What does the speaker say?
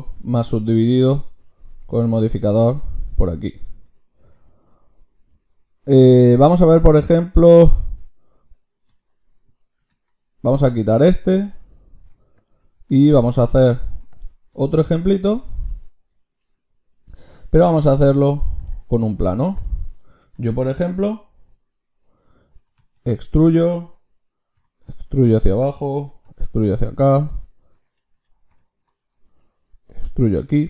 más subdividido con el modificador por aquí. Vamos a ver, por ejemplo, vamos a quitar este y vamos a hacer otro ejemplito, pero vamos a hacerlo con un plano. Yo, por ejemplo, extruyo hacia abajo, extruyo hacia acá, extruyo aquí.